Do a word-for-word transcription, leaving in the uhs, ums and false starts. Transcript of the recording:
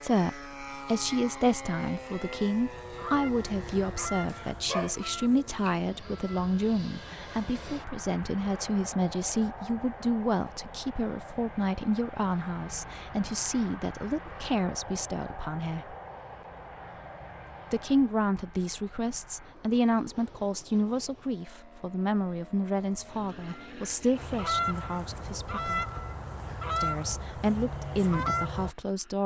Sir, as she is destined for the King, I would have you observe that she is extremely tired with the long journey, and before presenting her to his Majesty you would do well to keep her a fortnight in your own house, and to see that a little care is bestowed upon her." The King granted these requests, and the announcement caused universal grief, for the memory of Noureddin's father was still fresh in the hearts of his people. And looked in at the half closed door.